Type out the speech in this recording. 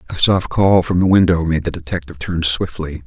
A soft call from the window made the detective turn swiftly.